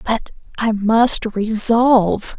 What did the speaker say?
But I must resolve.